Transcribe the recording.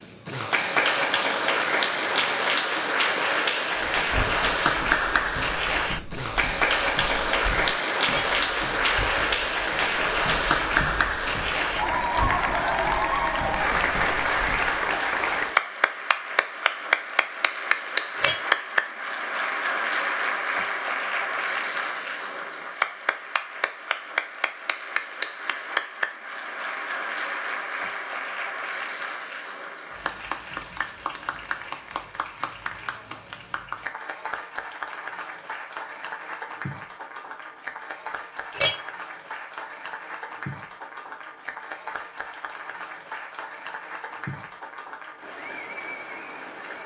(no speech)